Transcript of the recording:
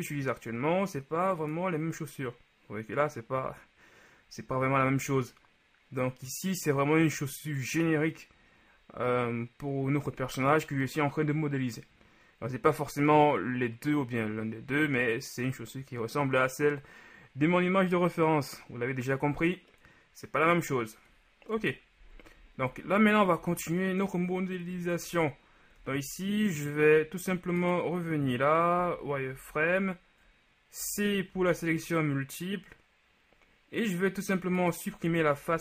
j'utilise actuellement, c'est pas vraiment les mêmes chaussures. Vous voyez que là, c'est pas vraiment la même chose. Donc ici, c'est vraiment une chaussure générique pour notre personnage que je suis en train de modéliser. C'est pas forcément les deux ou bien l'un des deux, mais c'est une chaussure qui ressemble à celle de mon image de référence. Vous l'avez déjà compris, c'est pas la même chose. Ok. Donc là maintenant on va continuer notre modélisation. Donc ici je vais tout simplement revenir là, wireframe, C pour la sélection multiple, et je vais tout simplement supprimer la face